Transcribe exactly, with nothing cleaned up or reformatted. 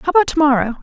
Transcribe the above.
How about tomorrow?